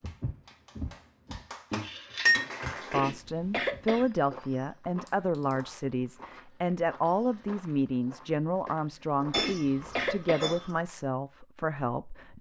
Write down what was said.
Boston, Philadelphia, and other large cities, and at all of these meetings General Armstrong pleased, together with myself, for help,